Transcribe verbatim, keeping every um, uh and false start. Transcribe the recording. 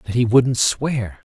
that he wouldn't swear.